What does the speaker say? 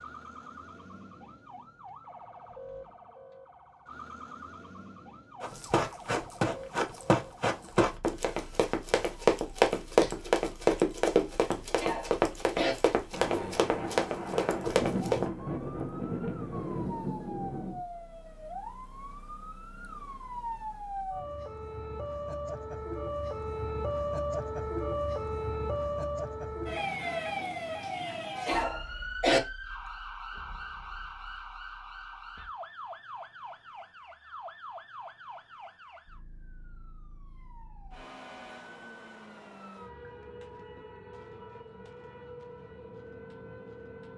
(no speech)